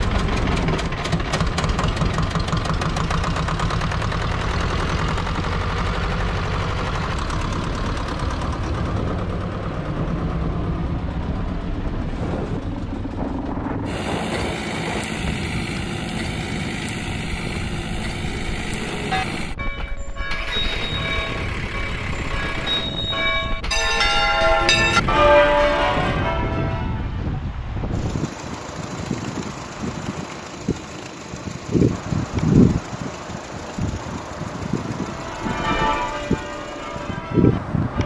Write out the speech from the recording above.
(no speech)